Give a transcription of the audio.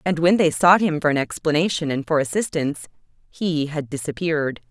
and when they sought him for an explanation and for assistance, he had disappeared.